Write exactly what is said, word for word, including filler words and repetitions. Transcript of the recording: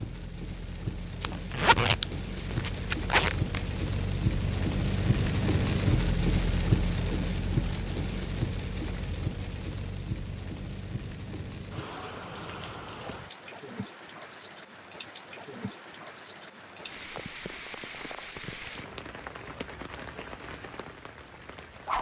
(no speech)